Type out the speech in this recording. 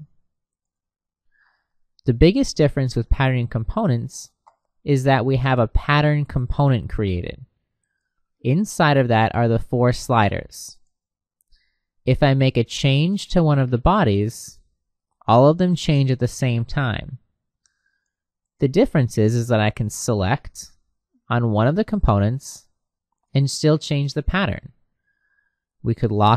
The biggest difference with patterning components is that we have a pattern component created. Inside of that are the 4 sliders. If I make a change to one of the bodies, all of them change at the same time. The difference is that I can select on one of the components and still change the pattern. We could lock